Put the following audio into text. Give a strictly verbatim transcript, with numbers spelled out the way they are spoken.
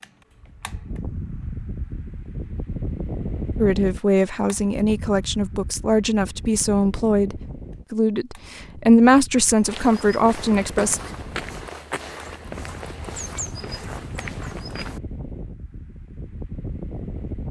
Primitive way of housing any collection of books large enough to be so employed, deluded, and the master's sense of comfort often expressed